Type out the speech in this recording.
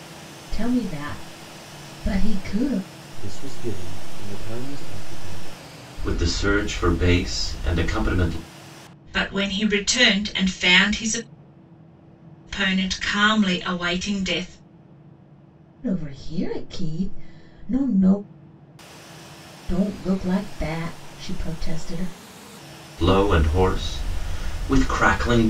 tell me that. But he could have. This was given when the time was occupied with the search for base and accompaniment. But when he returned and found his opponent calmly awaiting death. Over here, Keith. No. Don't look like that, she protested. Low and hoarse, with crackling